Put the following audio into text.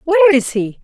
Where is he?